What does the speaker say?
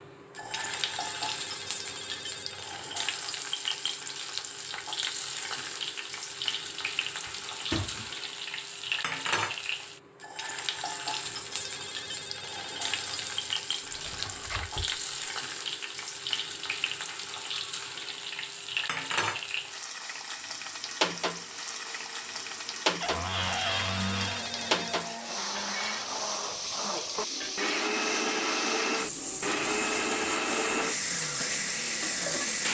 (no speech)